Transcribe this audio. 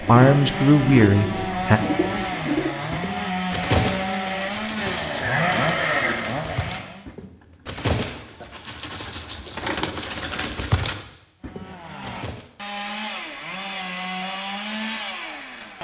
Arms grew weary.